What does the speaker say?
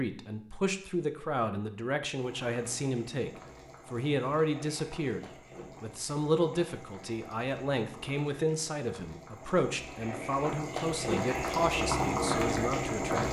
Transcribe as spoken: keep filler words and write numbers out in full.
and pushed through the crowd in the direction which I had seen him take, for he had already disappeared. With some little difficulty, I at length came within sight of him, approached, and followed him closely, yet cautiously, so as not to attract